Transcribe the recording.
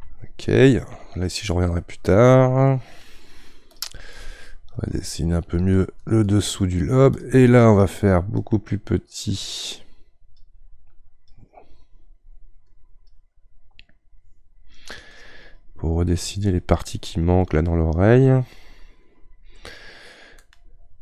Ok, là ici je reviendrai plus tard. On va dessiner un peu mieux le dessous du lobe. Et là on va faire beaucoup plus petit. Pour redessiner les parties qui manquent là dans l'oreille.